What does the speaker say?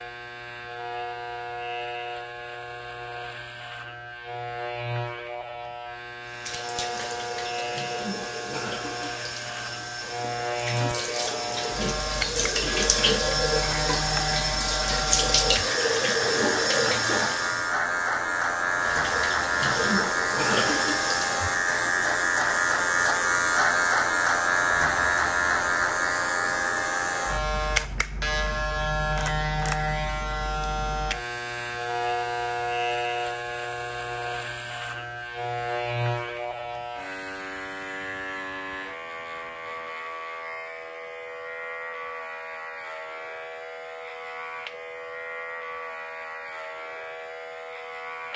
(no speech)